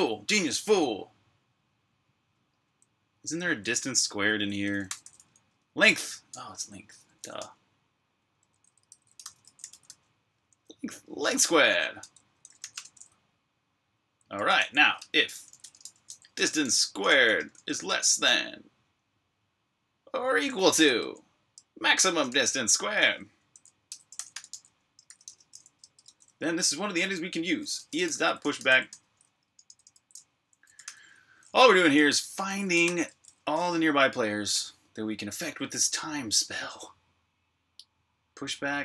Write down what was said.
Fool. Genius fool. Isn't there a distance squared in here? Length. Oh, it's length. Duh. Length squared. Alright, now, if distance squared is less than or equal to maximum distance squared, then this is one of the endings we can use. EIDS.pushback. All we're doing here is finding all the nearby players that we can affect with this time spell. Pushback.